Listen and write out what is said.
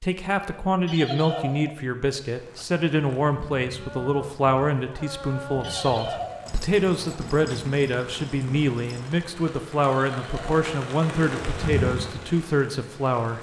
Take half the quantity of milk you need for your biscuit, set it in a warm place with a little flour and a teaspoonful of salt. Potatoes that the bread is made of should be mealy and mixed with the flour in the proportion of 1/3 of potatoes to 2/3 of flour.